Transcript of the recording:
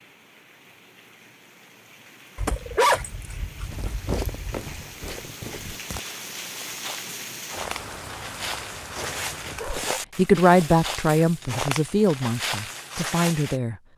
He could ride back triumphant as a field marshal to find her there,